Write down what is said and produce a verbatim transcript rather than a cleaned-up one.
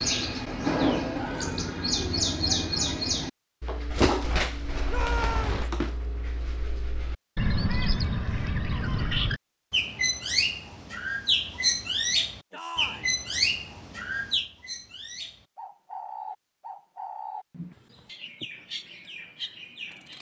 (no speech)